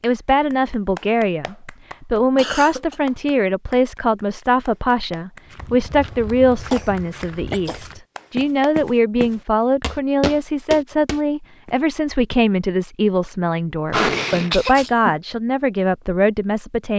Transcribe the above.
It was bad enough in Bulgaria, but when we crossed the frontier at a place called Mustafa Pasha, we struck the real supineness of the East. "Do you know that we are being followed, Cornelius?" he said suddenly. "Ever since we came into this evil-smelling dorp. But by God, she'll never give up the road to Mesopotamia.